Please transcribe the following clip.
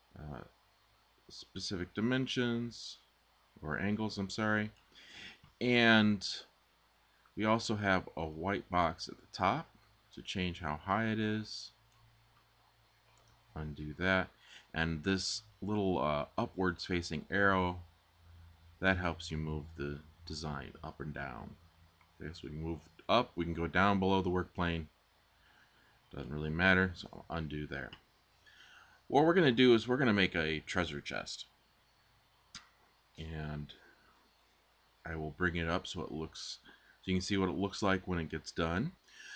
specific dimensions, or angles, I'm sorry. And we also have a white box at the top to change how high it is. Undo that. And this little upwards facing arrow, that helps you move the design up and down. Okay, so we can move up, we can go down below the work plane. Doesn't really matter, so I'll undo there. What we're going to do is we're going to make a treasure chest. And I will bring it up so it looks, so you can see what it looks like when it gets done.